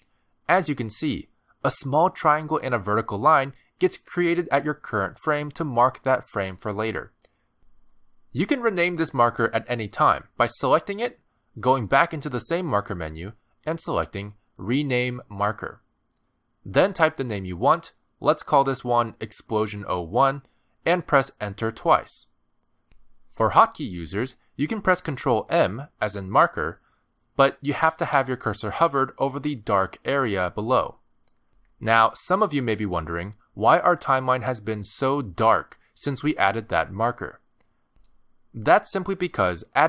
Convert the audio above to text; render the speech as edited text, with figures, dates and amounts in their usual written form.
As you can see, a small triangle and a vertical line gets created at your current frame to mark that frame for later. You can rename this marker at any time by selecting it, going back into the same marker menu, and selecting Rename Marker. Then type the name you want, let's call this one Explosion01, and press Enter twice. For hotkey users, you can press Ctrl M as in marker, but you have to have your cursor hovered over the dark area below. Now, some of you may be wondering why our timeline has been so dark since we added that marker. That's simply because adding